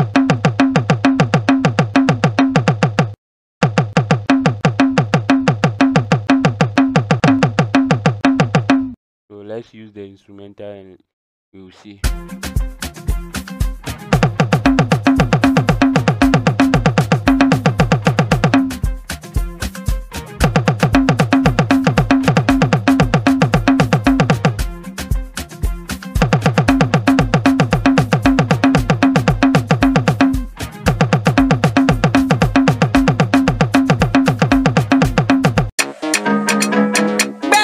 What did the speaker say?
So let's use the instrumental and we will see.